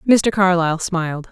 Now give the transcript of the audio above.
Mr. Carlyle smiled.